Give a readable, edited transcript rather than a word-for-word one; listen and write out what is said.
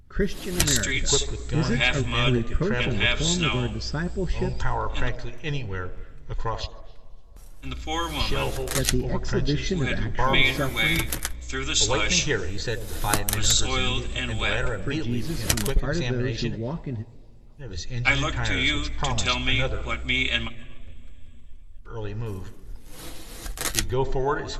Christian America visits are to approach in the form of our discipleship power practically anywhere across. And the poor woman at the exhibition of actual suffering through the slush here, he said, was soiled and wet. For Jesus on the part of those who walk in him. I look to you to tell me what me and my early move. You go forward as